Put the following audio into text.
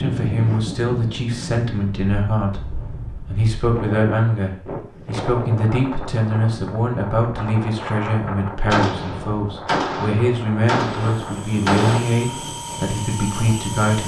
For him was still the chief sentiment in her heart, and he spoke without anger. He spoke in the deep tenderness of one about to leave his treasure amid perils and foes, where his remembered words would be the only aid that he could bequeath to guide him.